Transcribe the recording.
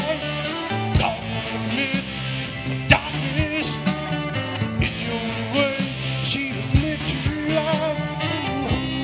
(no speech)